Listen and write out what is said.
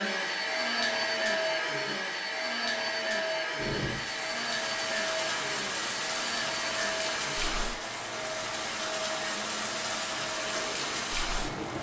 (no speech)